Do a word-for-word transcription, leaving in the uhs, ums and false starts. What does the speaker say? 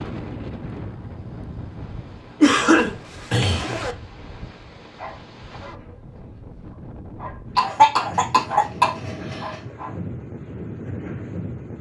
(no speech)